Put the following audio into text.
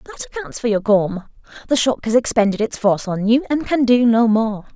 That accounts for your comb. The shock has expended its force on you and can do no more.